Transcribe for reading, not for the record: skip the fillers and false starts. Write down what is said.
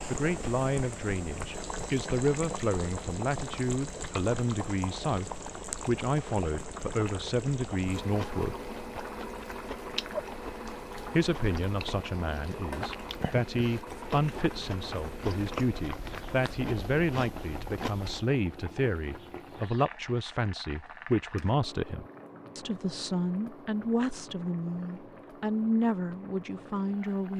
The Great Line of Drainage is the river flowing from latitude 11 degrees south, which I followed for over 7 degrees northward. His opinion of such a man is that he unfits himself for his duty, that he is very likely to become a slave to theory, a voluptuous fancy which would master him. East of the sun and west of the moon, and never would you find your way.